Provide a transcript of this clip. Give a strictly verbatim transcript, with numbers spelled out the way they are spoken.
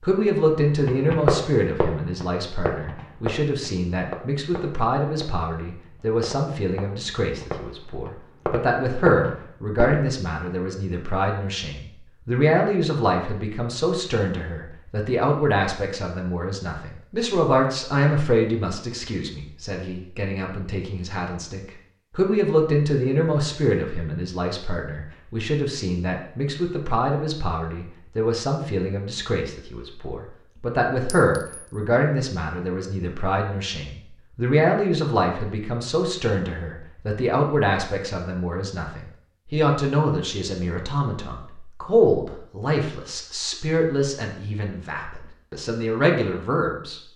Could we have looked into the innermost spirit of him and his life's partner, we should have seen that, mixed with the pride of his poverty, there was some feeling of disgrace that he was poor, but that with her, regarding this matter, there was neither pride nor shame. The realities of life had become so stern to her that the outward aspects of them were as nothing. "Miss Robarts, I am afraid you must excuse me," said he, getting up and taking his hat and stick. Could we have looked into the innermost spirit of him and his life's partner, we should have seen that, mixed with the pride of his poverty, there was some feeling of disgrace that he was poor, but that with her, regarding this matter, there was neither pride nor shame. The realities of life had become so stern to her that the outward aspects of them were as nothing. He ought to know that she is a mere automaton, cold, lifeless, spiritless, and even vapid, and the irregular verbs.